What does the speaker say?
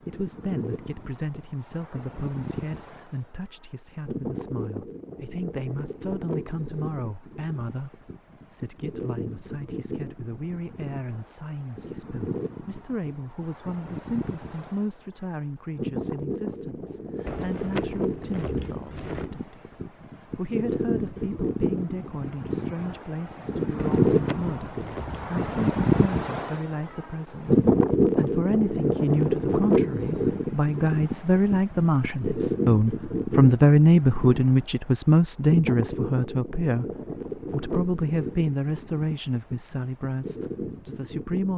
It was then that Kit presented himself at the pony's head and touched his hat with a smile. "I think they must certainly come to-morrow, mother?" said Kit, laying aside his hat with a weary air and sighing as he spoke. Mr Abel, who was one of the simplest and most retiring creatures in existence, and naturally timid withal, hesitated; for he had heard of people being decoyed into strange places to be robbed and murdered, in circumstances very like the present, and for anything he knew to the contrary, by guides very like the Marchioness own, from the very neighbourhood in which it was most dangerous for her to appear, would probably have been the restoration of Miss Sally Brass to the supreme